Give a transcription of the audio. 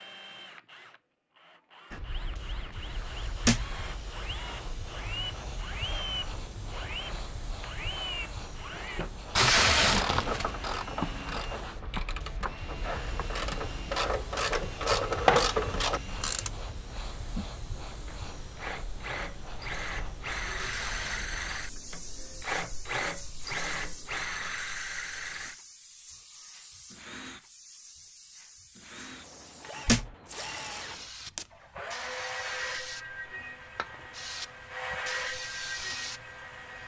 (no speech)